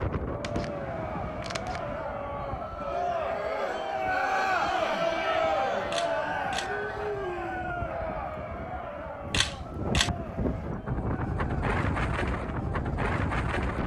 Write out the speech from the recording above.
(no speech)